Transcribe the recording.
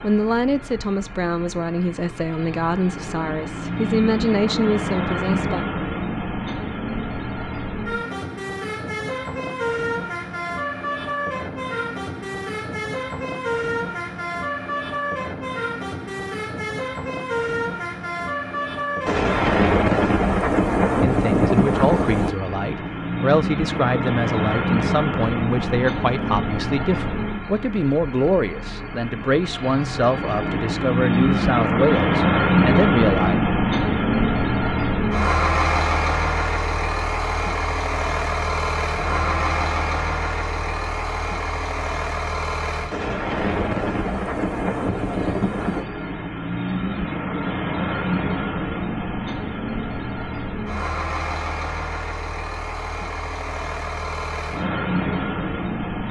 When the learned Sir Thomas Browne was writing his essay on the Gardens of Cyrus, his imagination was so possessed by in things in which all creeds are alike, or else he described them as alike in some point in which they are quite obviously different. What could be more glorious than to brace oneself up to discover New South Wales, and then realize